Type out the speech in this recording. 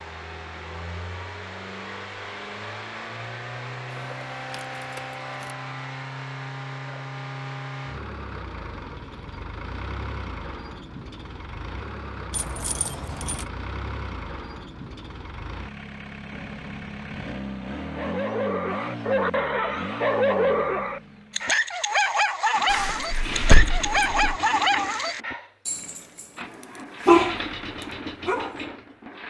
(no speech)